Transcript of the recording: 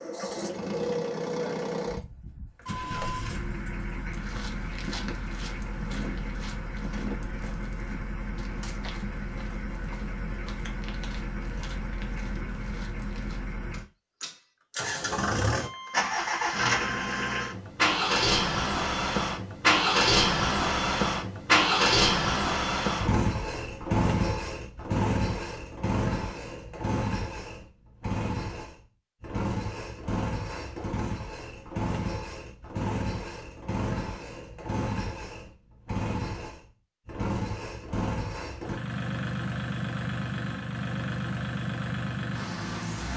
(no speech)